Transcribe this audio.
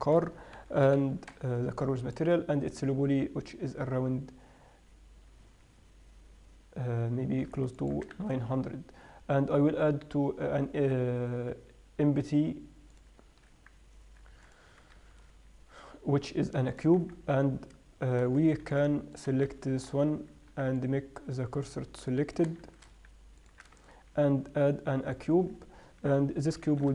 core, and the core with material, and its lobuli, which is around maybe close to 900. And I will add to an empty, which is a cube, and we can select this one and make the cursor selected and add a cube, and this cube will